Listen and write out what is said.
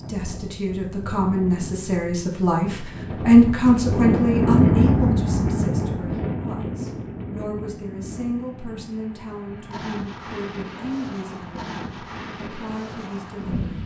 destitute of the common necessaries of life, and consequently unable to subsist where he was, nor was there a single person in town to whom he could with any reasonable hope apply for his delivery.